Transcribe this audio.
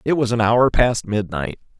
It was an hour past midnight.